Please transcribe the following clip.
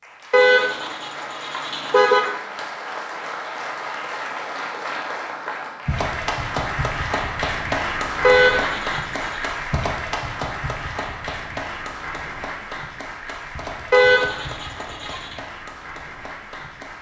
(no speech)